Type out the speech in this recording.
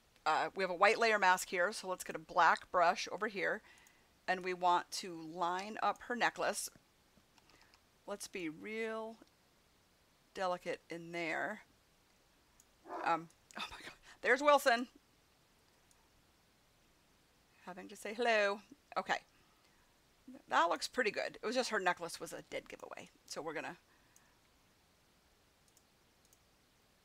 we have a white layer mask here, so let's get a black brush over here, and we want to line up her necklace. Let's be real delicate in there. Oh my god, there's Wilson. Having to say hello. Okay. That looks pretty good. It was just her necklace was a dead giveaway. So we're gonna